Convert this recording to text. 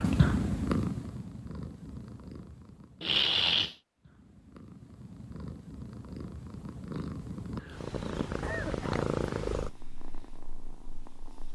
(no speech)